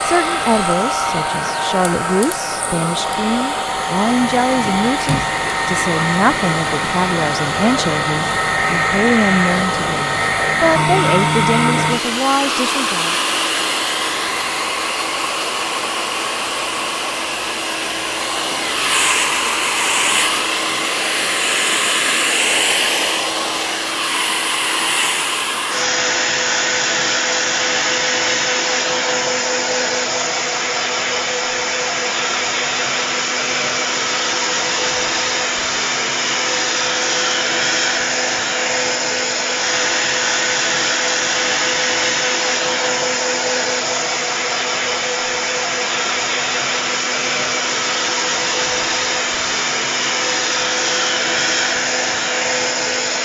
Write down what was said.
Certain edibles, such as Charlotte Russe, Spanish cream, lion jellies, and mousses, to say nothing of the caviars and anchovies, were wholly unknown to them. But they ate the dainties with a wise disregard.